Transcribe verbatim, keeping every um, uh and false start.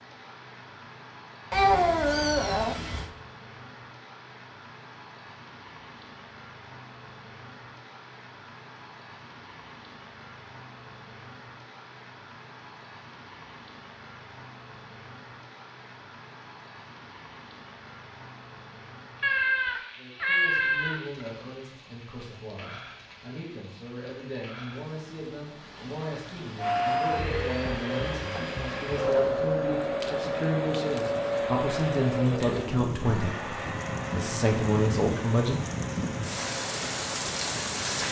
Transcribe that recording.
Moving at Ernst and Kosovar. I meet them, sir, every day. And the more I see of them, the more I esteem them. The more they are the institutions give us the opportunity of securing your services. Albertson's influence ought to count twenty. This sanctimonious old curmudgeon.